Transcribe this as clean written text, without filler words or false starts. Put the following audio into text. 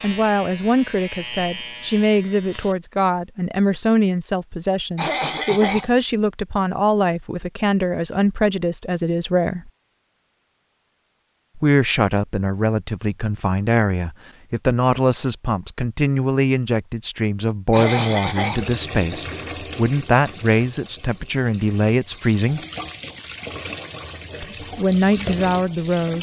And while, as one critic has said, she may exhibit towards God an Emersonian self-possession, it was because she looked upon all life with a candor as unprejudiced as it is rare. We're shut up in a relatively confined area. If the Nautilus's pumps continually injected streams of boiling water into this space, wouldn't that raise its temperature and delay its freezing? When night devoured the rose,